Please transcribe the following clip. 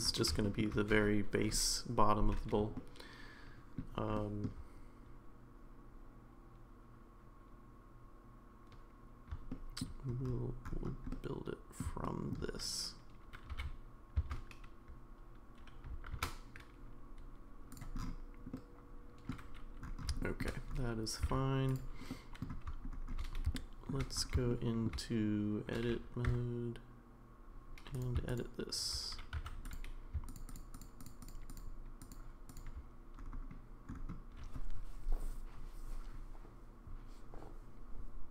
It's just going to be the very base bottom of the bowl. We'll build it from this. Okay, that is fine. Let's go into edit mode and edit this.